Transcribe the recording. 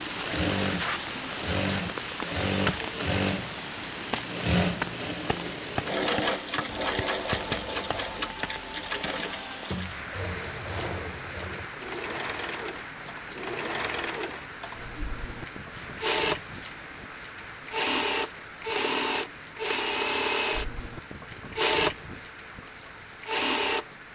(no speech)